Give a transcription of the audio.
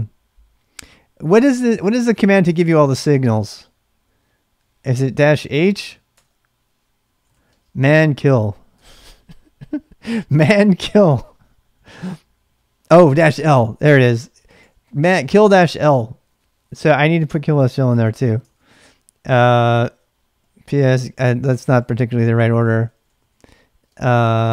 What is the command to give you all the signals? Is it -H? Man kill. Man kill. Oh, -L. There it is. Man kill -L. So I need to put kill -L in there too. PS. That's not particularly the right order.